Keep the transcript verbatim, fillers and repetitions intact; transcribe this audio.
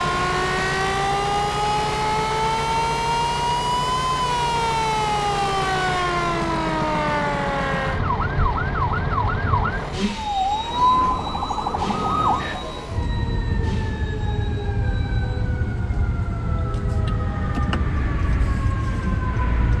(no speech)